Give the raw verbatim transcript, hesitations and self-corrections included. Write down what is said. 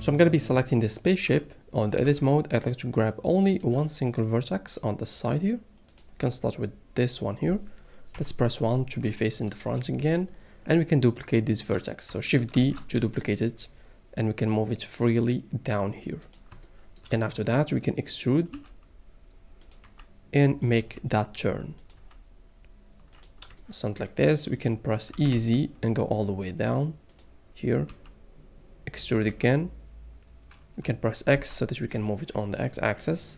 So I'm going to be selecting the spaceship. On the edit mode, I'd like to grab only one single vertex on the side here. We can start with this one here. Let's press one to be facing the front again, and we can duplicate this vertex. So Shift D to duplicate it, and we can move it freely down here. And after that, we can extrude and make that turn. Something like this. We can press E Z and go all the way down here. Extrude again. We can press X so that we can move it on the X axis.